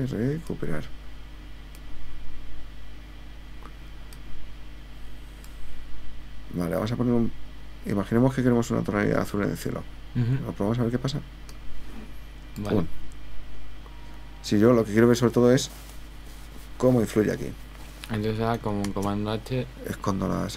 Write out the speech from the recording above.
Recuperar. Vale, vamos a poner un... Imaginemos que queremos una tonalidad azul en el cielo. Lo probamos a ver qué pasa. Vale. Si yo lo que quiero ver sobre todo es cómo influye aquí. Entonces con un comando H escondo las